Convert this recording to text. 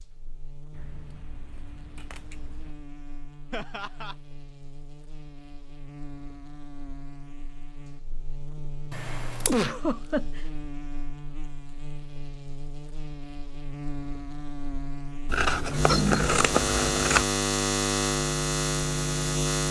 (no speech)